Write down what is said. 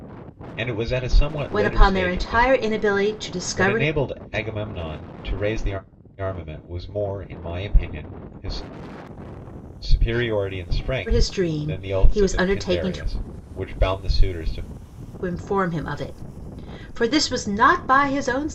And it was at a somewhat when upon their entire inability to discover... What enabled Agamemnon to raise the armament was more, in my opinion, his superiority in strength for his dream than the oaths he was undertaking to, which bound the suitors to inform him of it. For this was not by his own